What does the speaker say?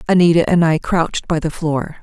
Anita and I crouched by the floor.